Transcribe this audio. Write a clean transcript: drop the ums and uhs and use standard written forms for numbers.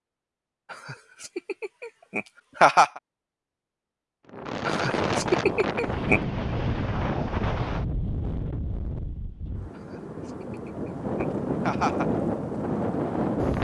(no speech)